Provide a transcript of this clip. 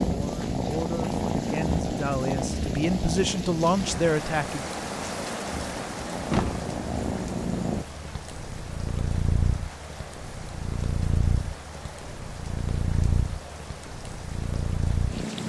in order for the Gans galleons to be in position to launch their attack.